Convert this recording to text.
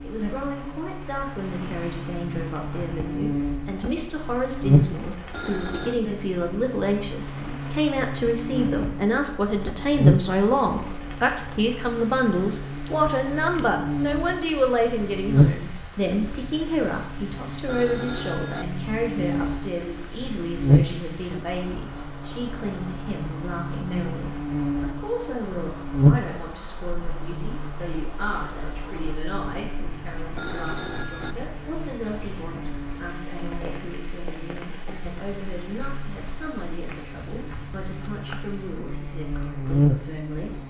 It was growing quite dark when the carriage again drove up the avenue, and Mr. Horace Dinsmore, who was beginning to feel a little anxious, came out to receive them and ask what had detained them so long. But here come the bundles. What a number! No wonder you were late in getting home. Then, picking her up, he tossed her over his shoulder and carried her upstairs as easily as though she had been a baby, she clinging to him and laughing merrily. "Of course I will. I don't want to spoil your beauty, though you are so much prettier than I," was Caroline's laughing rejoinder. "What does Elsie want?" asked Adelaide, who was still kneeling, and had overheard enough to have some idea of the trouble. "My departure from Will," he said, putting it firmly.